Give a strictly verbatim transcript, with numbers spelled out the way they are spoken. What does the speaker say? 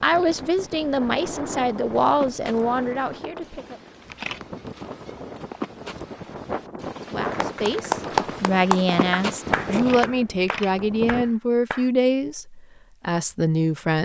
I was visiting the mice inside the walls and wandered out here to pick up... Wax face? Raggedy Ann asked. Would you let me take Raggedy Ann for a few days? Asked the new friend.